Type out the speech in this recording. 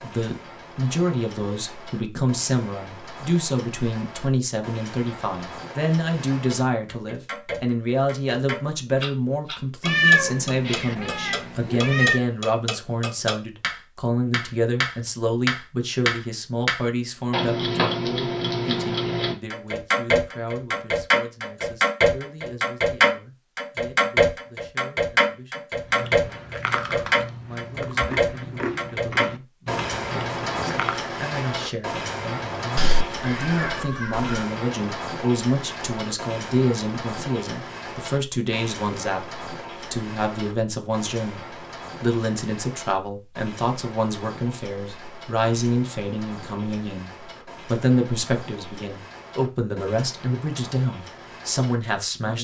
The majority of those who become samurai do so between 27 and 35. Then I do desire to live, and in reality I live much better, more completely since I have become rich. Again and again Robin's horn sounded, calling them together, and slowly but surely his small parties formed up into a horde, beating their way through the crowd with their swords and axes. Early as was the hour, yet both the sheriff and the bishop came forward. My word is good for you, little Lee. Am I not sheriff? I do not think modern religion owes much to what is called deism or theism. The first 2 days one is apt to have the events of one's journey, little incidents of travel, and thoughts of one's work and affairs, rising and fading and coming again. But then the perspectives begin. Open them, arrest, and the bridge is down. Someone hath smashed